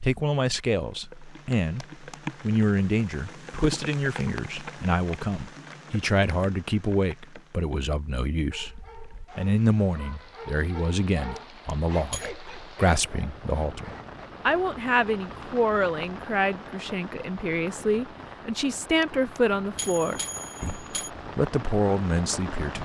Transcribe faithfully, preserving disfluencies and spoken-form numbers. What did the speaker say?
Take one of my scales, and, when you are in danger, twist it in your fingers, and I will come." He tried hard to keep awake, but it was of no use. And in the morning, there he was again, on the log, grasping the halter. "I won't have any quarreling," cried Grushenka imperiously, and she stamped her foot on the floor. "Let the poor old men sleep here tonight.